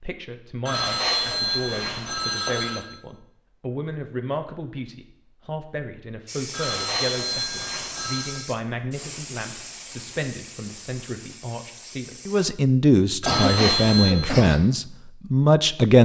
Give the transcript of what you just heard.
Picture, to my eye, as the door opens, was a very lovely one. A woman of remarkable beauty, half buried in a faux fur of yellow satin, reading by a magnificent lamp suspended from the centre of the arched ceiling. She was induced by her family and friends, much against